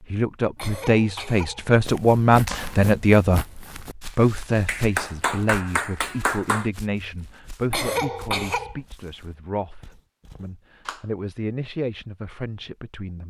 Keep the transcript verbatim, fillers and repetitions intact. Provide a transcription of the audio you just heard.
He looked up with dazed face, first at one man, then at the other. Both their faces blazed with equal indignation. Both were equally speechless with wrath. And it was the initiation of a friendship between them.